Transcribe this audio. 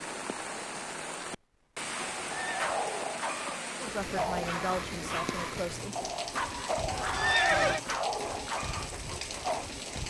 Rufford might indulge himself in it closely.